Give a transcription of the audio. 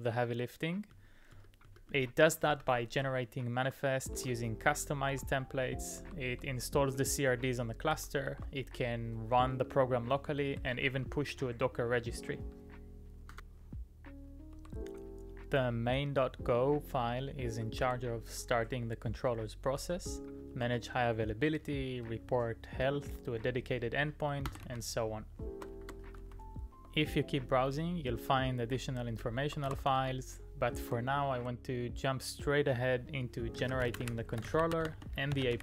the heavy lifting. It does that by generating manifests using customized templates. It installs the CRDs on the cluster. It can run the program locally and even push to a Docker registry. The main.go file is in charge of starting the controller's process, manage high availability, report health to a dedicated endpoint, and so on. If you keep browsing, you'll find additional informational files, but for now I want to jump straight ahead into generating the controller and the API.